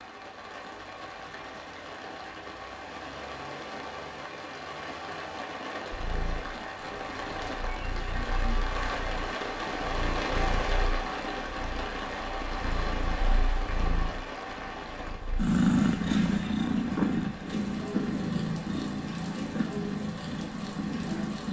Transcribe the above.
(no speech)